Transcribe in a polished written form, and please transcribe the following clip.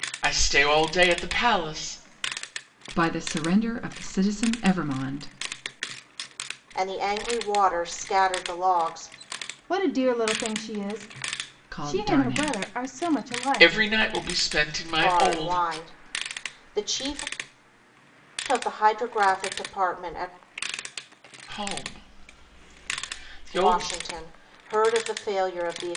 I stay all day at the palace. By the surrender of the citizen Evrémonde. And the angry water scattered the logs. What a dear little thing she is. She and her brother are so much alike. Every night will be spent in my old... Whined. The chief of the hydrographic department at home, Washington, heard of the failure of the